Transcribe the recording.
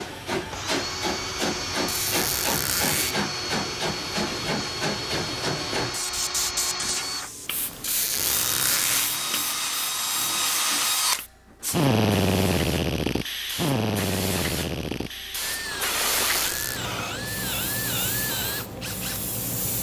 (no speech)